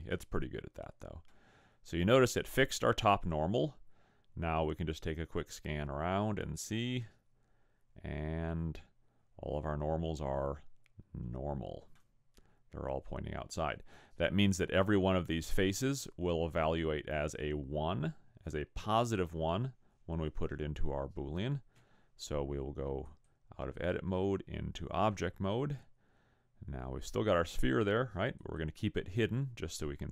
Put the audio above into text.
It's pretty good at that though. So you notice it fixed our top normal. Now we can just take a quick scan around and see, and all of our normals are normal. They're all pointing outside. That means that every one of these faces will evaluate as a 1, as a positive 1 when we put it into our Boolean. So we will go out of edit mode into object mode. Now we've still got our sphere there, right? But we're going to keep it hidden just so we can